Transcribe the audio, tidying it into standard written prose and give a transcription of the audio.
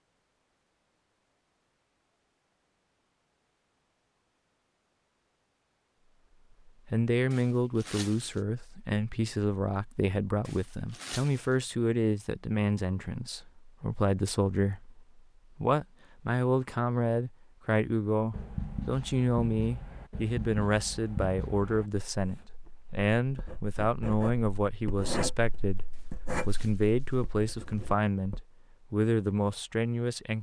And they are mingled with the loose earth and pieces of rock they had brought with them. "Tell me first who it is that demands entrance," replied the soldier. "What, my old comrade?" cried Ugo. "Don't you know me?" He had been arrested by order of the Senate, and, without knowing of what he was suspected, was conveyed to a place of confinement, whither the most strenuous